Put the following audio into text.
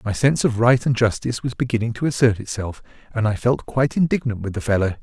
My sense of right and justice was beginning to assert itself, and I felt quite indignant with the fellow.